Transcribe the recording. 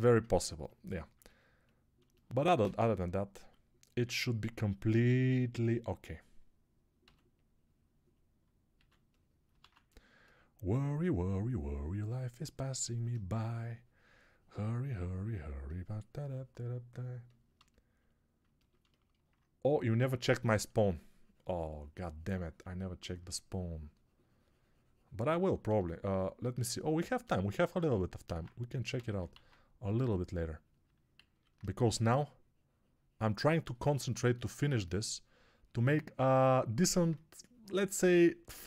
very possible, yeah. But other than that, it should be completely okay. Worry, worry, worry, life is passing me by. Hurry, hurry, hurry. Oh, you never checked my spawn. Oh, god damn it, I never checked the spawn. But I will, probably. Let me see. Oh, we have time. We have a little bit of time. We can check it out a little bit later. Because now, I'm trying to concentrate to finish this. To make a decent, let's say,